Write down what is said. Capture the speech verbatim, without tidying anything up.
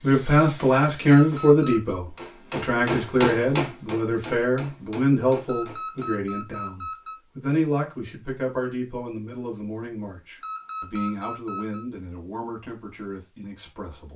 We have passed the last cairn before the depot. The track is clear ahead, the weather fair, the wind helpful, the gradient down. With any luck, we should pick up our depot in the middle of the morning march. Being out of the wind and at a warmer temperature is inexpressible.